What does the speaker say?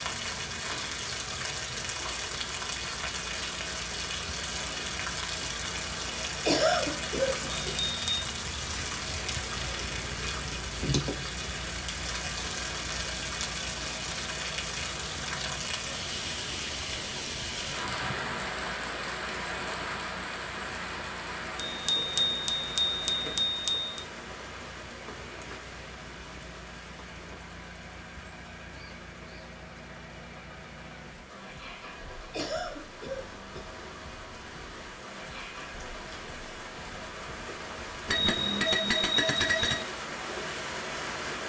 (no speech)